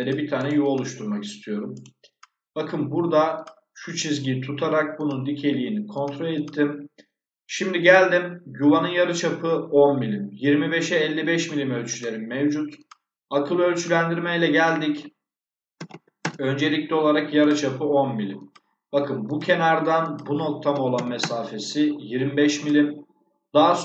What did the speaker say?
bir tane yuva oluşturmak istiyorum. Bakın burada şu çizgiyi tutarak bunun dikeyliğini kontrol ettim. Şimdi geldim. Yuvanın yarıçapı 10 milim. 25'e 55 milim ölçülerim mevcut. Akıl ölçülendirme ile geldik. Öncelikli olarak yarıçapı 10 milim. Bakın bu kenardan bu noktama olan mesafesi 25 milim. Daha